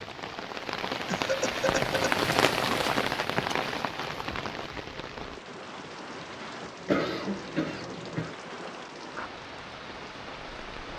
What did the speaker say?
(no speech)